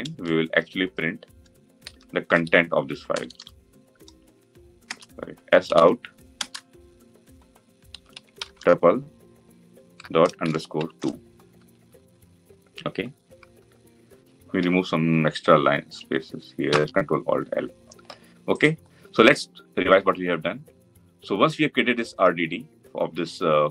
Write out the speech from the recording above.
we will actually print the content of this file. Sout tuple dot underscore 2. Okay. We remove some extra line spaces here. Control Alt L. Okay. So let's revise what we have done. So once we have created this RDD of this